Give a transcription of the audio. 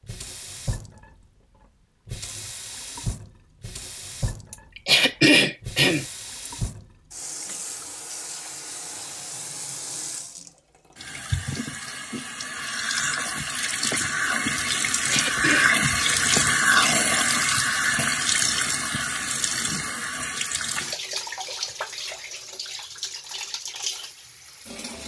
(no speech)